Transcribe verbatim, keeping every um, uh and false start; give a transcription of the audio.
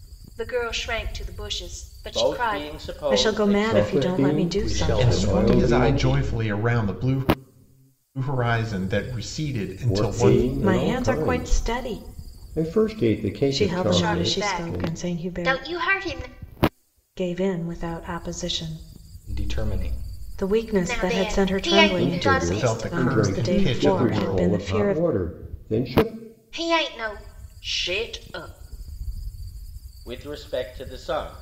The girl shrank to the bushes, but Both she cried, I shall go mad if you don't let me do something. And swept his eye joyfully around the blue horizon that receded until one... My hands are quite steady. I first ate the cake. She held the as she spoke, and Saint Hubert Don't you hurt him. Gave in without opposition. Determining. The weakness now that had sent her trembling into existence the day before had been the fear of water. Then shook. He ain't no... Shut up. With respect to the son,